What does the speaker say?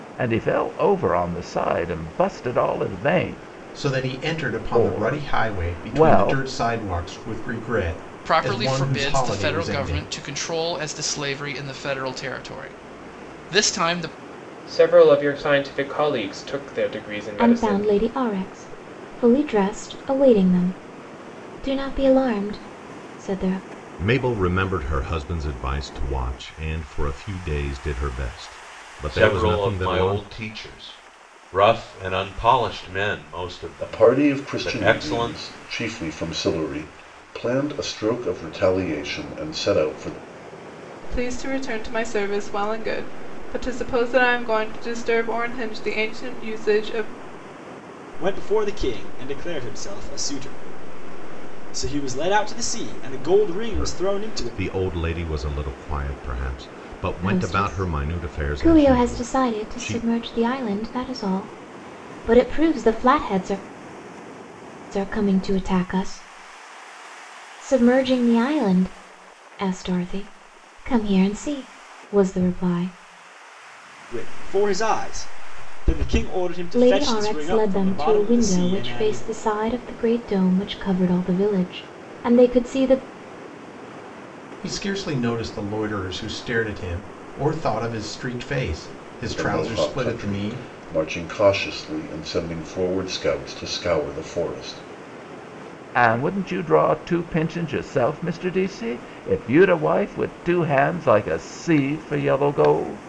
and he fell over on the side and busted all his veins. So that he entered upon the ruddy highway between the dirt sidewalks with regret. Properly forbids the federal government to control as to slavery in the federal territory. This time several of your scientific colleagues took their degrees in medicine. And found Lady Aurex, fully dressed, awaiting them. Do not be alarmed, said their... Mabel remembered her husband's advice to watch, and for a few days did her best. But there was nothing that my old teachers, rough and unpolished men, most of them. A party of Christian Indians, chiefly from Sillery, planned a stroke of retaliation and set out for them. Please to return to my service well and good, but to suppose that I am going to disturb or unhinge the ancient usage of... went before the king and declared himself a suitor. So he was led out to the sea, and a gold ring was thrown into it. The old lady was a little quiet, perhaps, but went about her minute affairs. Coo-ee-oh has decided to submerge the island, that is all. But it proves the Flatheads are coming to attack us. Submerging the island? Asked Dorothy. Come here and see, was the reply. Before his eyes. Then the king ordered him to fetch this ring up led them to a window which faced the side of the great dome which covered all the village, and they could see the... He scarcely noticed the loiterers who stared at him, or thought of his streaked face, his trousers split at the knee, marching cautiously and sending forward scouts to scour the forest. And wouldn't you draw 2 pensions yourself, Mr. D.C., if you'd a wife with 2 hands like a sieve for yellow gold?